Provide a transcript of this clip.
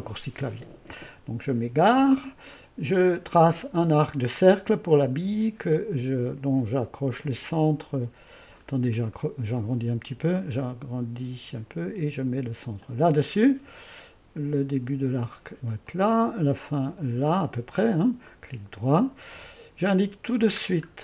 raccourci clavier. Donc je m'égare, je trace un arc de cercle pour la bille dont j'accroche le centre. Attendez, j'agrandis un petit peu, et je mets le centre là-dessus. Le début de l'arc va être là, la fin là à peu près, hein. Clic droit. J'indique tout de suite